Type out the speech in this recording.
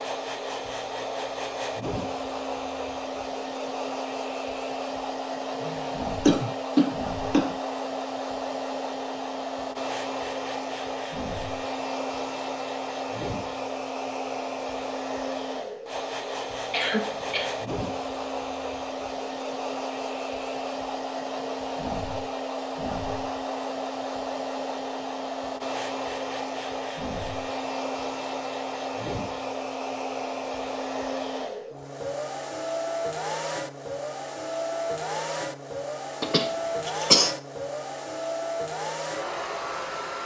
(no speech)